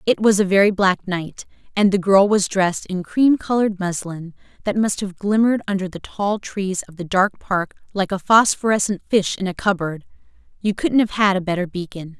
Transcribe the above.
It was a very black night, and the girl was dressed in cream-colored muslin that must have glimmered under the tall trees of the dark park like a phosphorescent fish in a cupboard. You couldn't have had a better beacon.